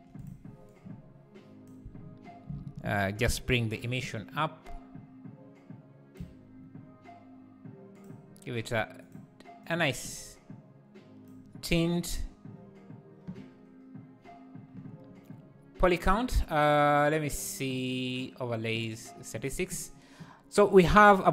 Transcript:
Just bring the emission up. Give it a nice tint. Poly count, let me see overlays statistics. So we have